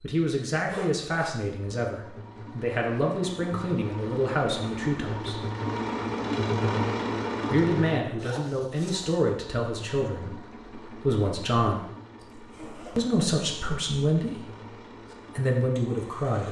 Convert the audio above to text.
but he was exactly as fascinating as ever. They had a lovely spring cleaning in their little house in the treetops. Bearded man who doesn't know any story to tell his children was once John. There's no such person, Wendy. And then Wendy would have cried.